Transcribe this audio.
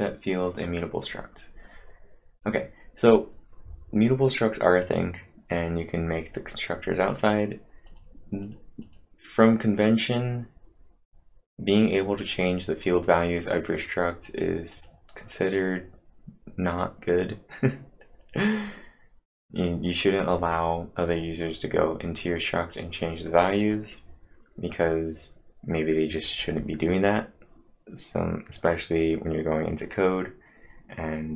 set field immutable struct. Okay, so mutable structs are a thing, and you can make the constructors outside. From convention, being able to change the field values of your struct is considered not good. You shouldn't allow other users to go into your struct and change the values, because maybe they just shouldn't be doing that. So especially when you're going into code and